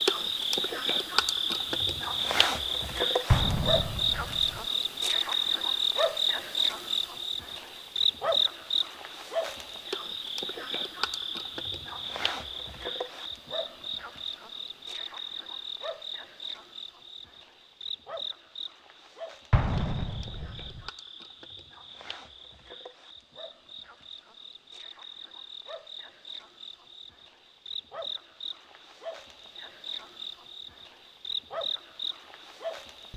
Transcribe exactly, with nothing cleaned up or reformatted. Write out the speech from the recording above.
(no speech)